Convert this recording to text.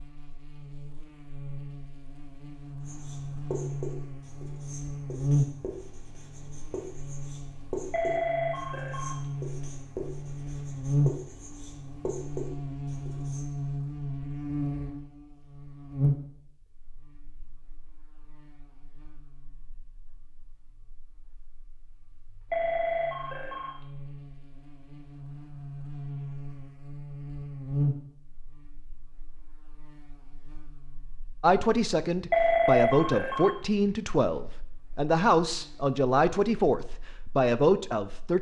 I-22nd by a vote of 14 to 12, and the House on July 24th by a vote of 13